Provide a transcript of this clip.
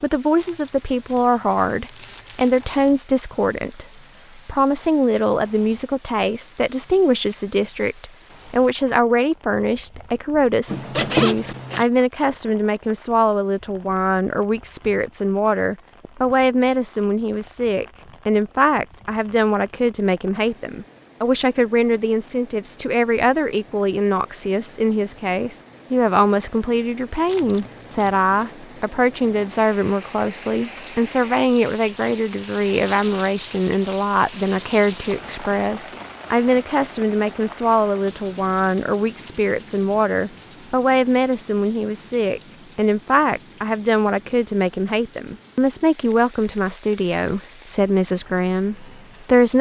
But the voices of the people are hard, and their tones discordant, promising little of the musical taste that distinguishes the district, and which has already furnished a Carrodus whose I have been accustomed to make him swallow a little wine or weak spirits and water, by way of medicine when he was sick, and in fact I have done what I could to make him hate them. I wish I could render the incentives to every other equally innoxious in his case. "You have almost completed your painting," said I, approaching the observant more closely, and surveying it with a greater degree of admiration and delight than I cared to express. I have been accustomed to make him swallow a little wine or weak spirits and water, by way of medicine when he was sick, and in fact I have done what I could to make him hate them. "I must make you welcome to my studio," said Mrs. Graham. "There is